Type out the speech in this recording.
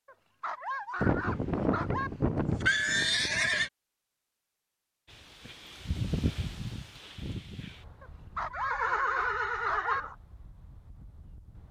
(no speech)